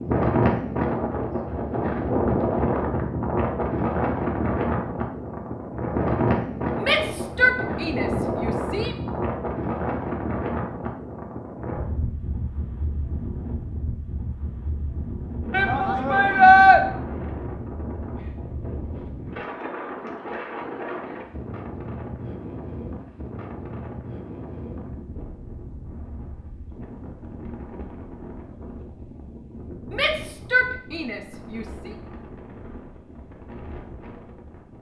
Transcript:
Mr. Penis, you see? Mr. Penis, you see?